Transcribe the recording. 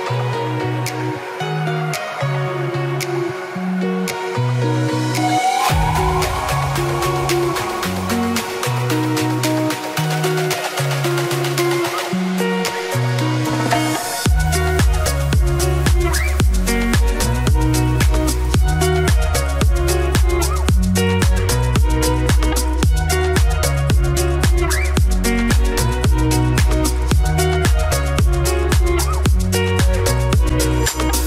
(no speech)